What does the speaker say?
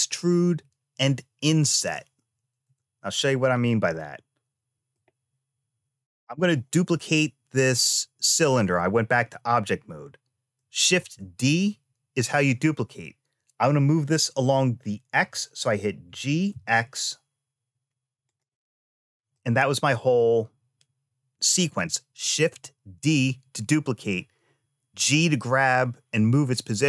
extrude, and inset. I'll show you what I mean by that. I'm going to duplicate this cylinder. I went back to object mode. Shift D is how you duplicate. I'm going to move this along the X, so I hit GX. And that was my whole sequence. Shift D to duplicate, G to grab and move its position.